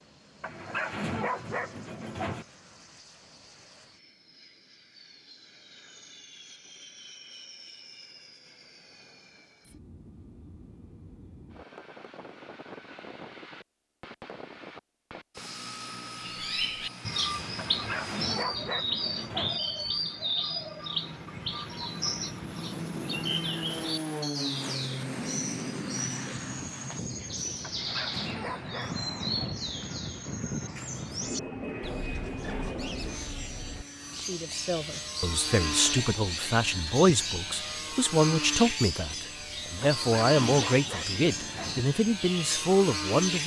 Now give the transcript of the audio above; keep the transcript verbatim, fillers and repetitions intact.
Sheet of silver. Those very stupid old-fashioned boys' books was one which taught me that, and therefore I am more grateful to it than if it had been as full of wonderful